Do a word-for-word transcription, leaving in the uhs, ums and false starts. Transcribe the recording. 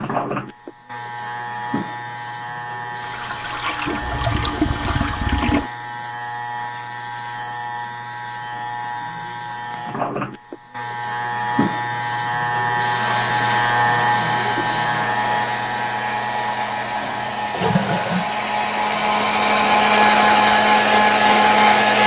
(no speech)